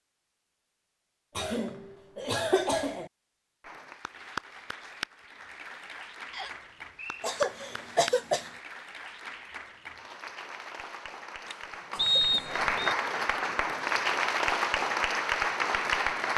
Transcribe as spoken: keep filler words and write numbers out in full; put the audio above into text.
(no speech)